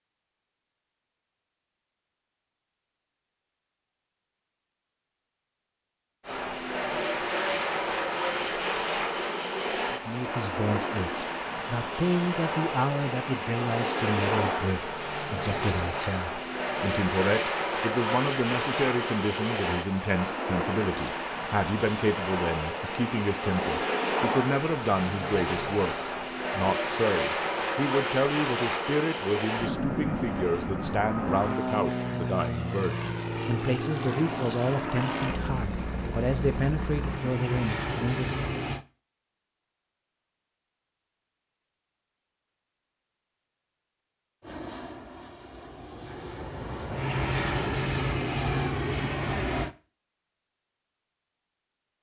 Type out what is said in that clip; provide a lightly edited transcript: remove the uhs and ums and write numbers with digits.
Beneath his bronze oak, "Now think of the hour that would bring us to Meadow Brook," objected Aunt Sarah. In Tintoret it was one of the necessary conditions of his intense sensibility. Had he been capable, then, of keeping his temper, he could never have done his greatest works. Not so. He would tell you that his spirit was in the stooping figures that stand round the couch of the dying Virgin. In places the roof was all of 10 feet high, but as they penetrated further in, only